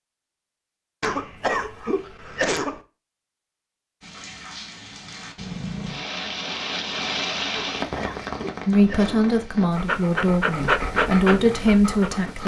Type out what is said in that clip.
Henry put under the command of Lord Daubeney and ordered him to attack